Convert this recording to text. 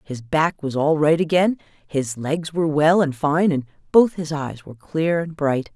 His back was all right again, his legs were well and fine, and both his eyes were clear and bright.